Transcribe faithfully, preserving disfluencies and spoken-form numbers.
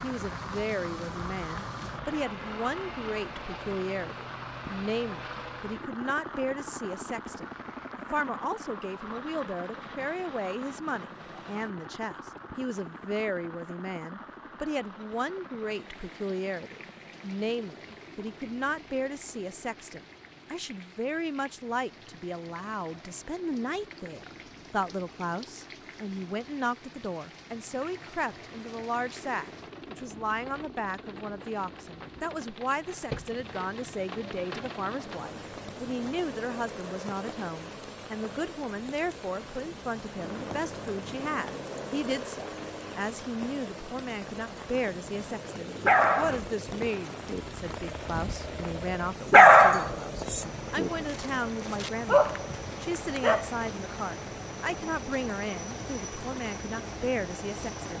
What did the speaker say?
He was a very worthy man, but he had one great peculiarity, namely, that he could not bear to see a sexton. The farmer also gave him a wheelbarrow to carry away his money and the chest. He was a very worthy man, but he had one great peculiarity, namely, that he could not bear to see a sexton. I should very much like to be allowed to spend the night there, thought Little Klaus, and he went and knocked at the door. And so he crept into the large sack, which was lying on the back of one of the oxen. That was why the sexton had gone to say good day to the farmer's wife, but he knew that her husband was not at home, and the good woman therefore put in front of him the best food she had. He did so, as he knew the poor man could not bear to see a sexton. "What does this mean?" said Big Klaus, and he ran off at once to Little Klaus. "I'm going to the town with my grandmother. She is sitting outside in the cart. I cannot bring her in, for the poor man could not bear to see a sexton."